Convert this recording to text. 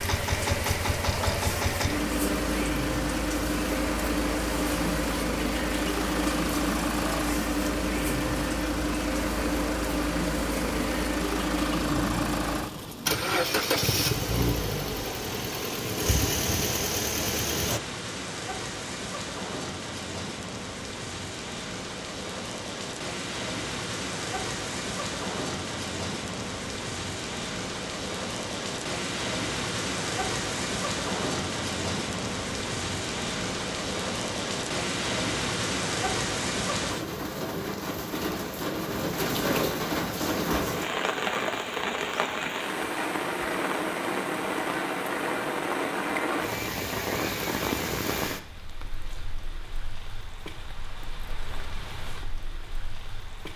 (no speech)